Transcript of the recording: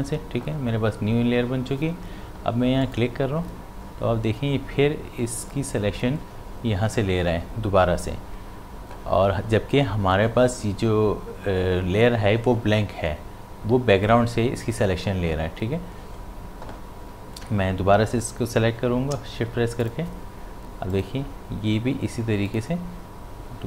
से, ठीक है। मेरे पास न्यू लेयर बन चुकी है। अब मैं यहाँ क्लिक कर रहा हूँ तो आप देखें फिर इसकी सिलेक्शन यहाँ से ले रहा है दोबारा से, और जबकि हमारे पास ये जो लेयर है वो ब्लैंक है, वो बैकग्राउंड से इसकी सिलेक्शन ले रहा है, ठीक है। मैं दोबारा से इसको सेलेक्ट करूँगा शिफ्ट प्रेस करके। अब देखिए ये भी इसी तरीके से